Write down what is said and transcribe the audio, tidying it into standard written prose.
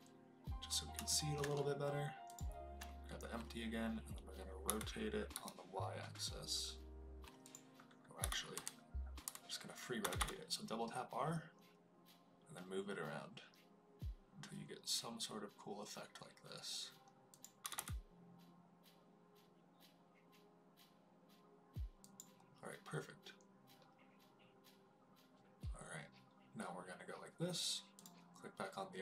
just so we can see it a little bit better. Grab the empty again, and then we're going to rotate it on the y-axis. Or actually, I'm just going to free rotate it. So double tap R, and then move it around until you get some sort of cool effect like this. Alright, perfect. Alright, now we're going to go like this, click back on the